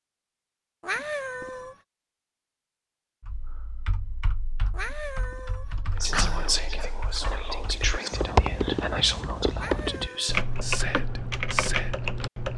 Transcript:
Since I won't say anything was willing to drink it at the end, and I shall not allow him to do so. Said.